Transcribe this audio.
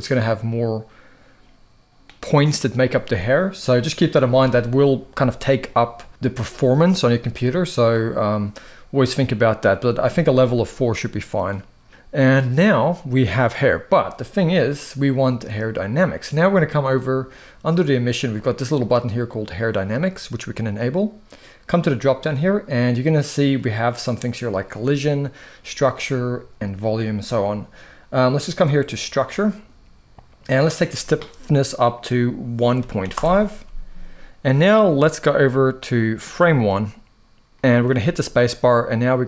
it's going to have more points that make up the hair. So just keep that in mind. That will kind of take up the performance on your computer. So always think about that. But I think a level of 4 should be fine. And now we have hair, but the thing is we want hair dynamics. Now we're going to come over under the emission. We've got this little button here called hair dynamics, which we can enable. Come to the drop down here and you're going to see we have some things here like collision, structure, and volume, and so on. Let's just come here to structure and let's take the stiffness up to 1.5. And now let's go over to frame 1 and we're going to hit the space bar, and now we're